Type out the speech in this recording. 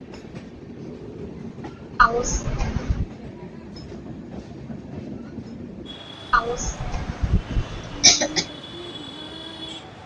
Aus. Aus.